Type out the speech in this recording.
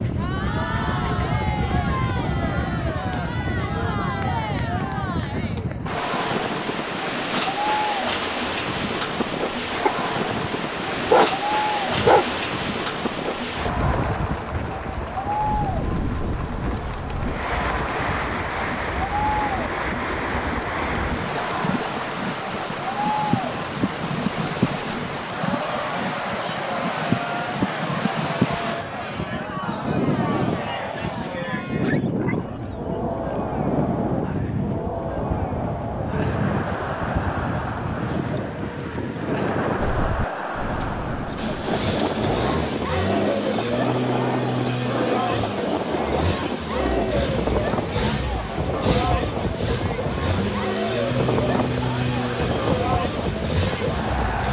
(no speech)